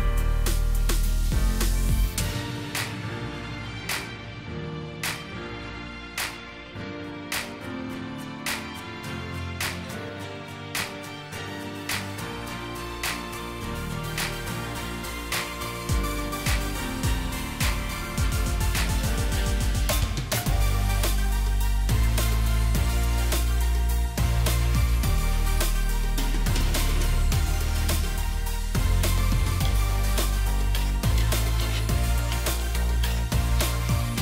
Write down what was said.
(no speech)